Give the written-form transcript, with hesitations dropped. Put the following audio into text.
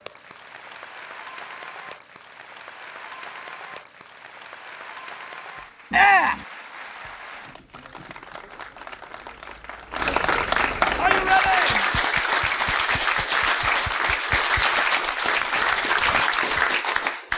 F! Are you ready?